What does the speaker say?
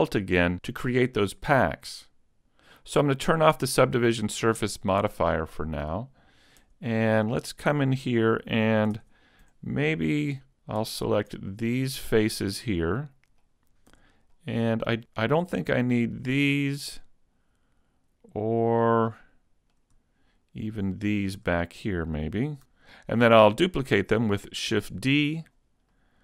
again to create those packs. So I'm going to turn off the subdivision surface modifier for now. And let's come in here and maybe I'll select these faces here. And I don't think I need these or even these back here maybe. And then I'll duplicate them with Shift D.